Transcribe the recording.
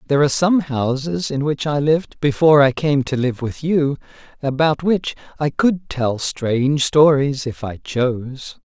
There are some houses in which I lived before I came to live with you, about which I could tell strange stories if I chose.